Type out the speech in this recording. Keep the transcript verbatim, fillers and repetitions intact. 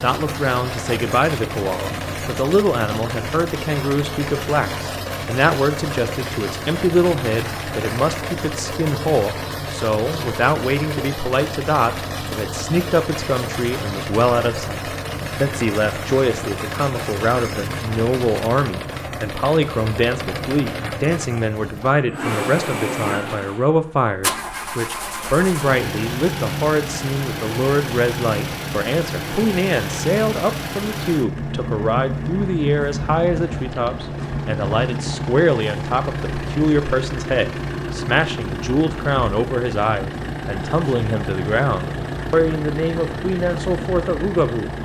Dot looked round to say goodbye to the koala, but the little animal had heard the kangaroo speak of flax, and that word suggested to its empty little head that it must keep its skin whole, so, without waiting to be polite to Dot, it had sneaked up its gum tree and was well out of sight. Betsy laughed joyously at the comical rout of the noble army, and Polychrome danced with glee. Dancing men were divided from the rest of the tribe by a row of fires, which, burning brightly, lit the horrid scene with the lurid red light. For answer, Queen Anne sailed up from the tube, took a ride through the air as high as the treetops, and alighted squarely on top of the peculiar person's head, smashing the jeweled crown over his eyes, and tumbling him to the ground, praying in the name of Queen Anne so forth of Oogaboo.